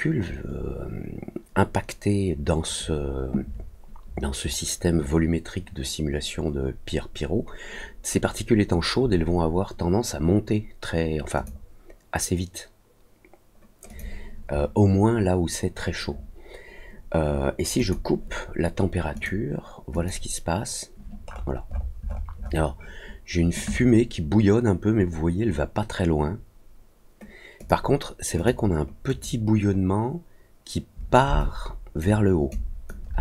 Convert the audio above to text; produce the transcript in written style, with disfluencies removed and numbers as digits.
impacté dans ce système volumétrique de simulation de Pierre-Pirot, ces particules étant chaudes, elles vont avoir tendance à monter assez vite. Au moins là où c'est très chaud. Et si je coupe la température, voilà ce qui se passe. Voilà. Alors, j'ai une fumée qui bouillonne un peu, mais vous voyez, elle va pas très loin. Par contre, c'est vrai qu'on a un petit bouillonnement qui part vers le haut.